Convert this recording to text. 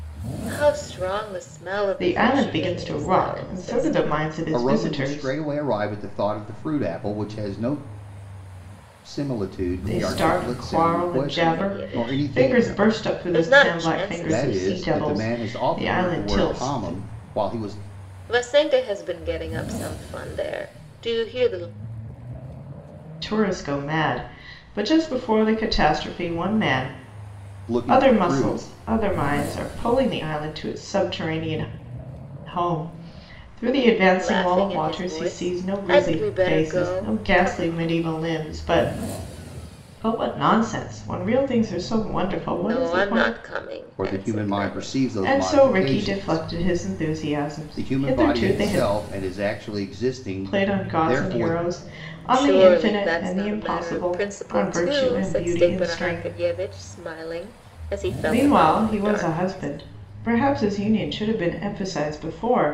How strong the smell of the island begins to rock, and so do the minds of its visitors. Will straight away arrive at the thought of the fruit apple, which has no similitude. They start, quarrel, and jabber. Fingers burst up through the sand-like fingers of sea devils. The island tilts. While he was... Vasenka has been getting up some fun there. Do you hear the... Tourists go mad. But just before the catastrophe, one man... Other muscles, other minds are pulling the island to its subterranean home. Through the advancing wall of waters, he sees no grisly faces, no ghastly medieval limbs, but what nonsense! When real things are so wonderful, what is the point? No, I'm not coming. Or the human mind perceives those modifications. And so Ricky deflected his enthusiasms. The human body itself and is actually existing. Played on gods and heroes, on the infinite and the impossible, on virtue and beauty and strength. Smiling as he felt. Meanwhile, he was a husband. Perhaps his union should have been emphasized before.